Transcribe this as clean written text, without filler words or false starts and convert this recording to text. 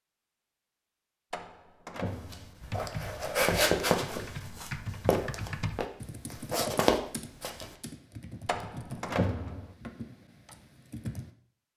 (no speech)